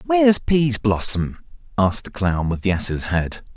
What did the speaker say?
"Where's Peaseblossom?" asked the clown with the ass's head.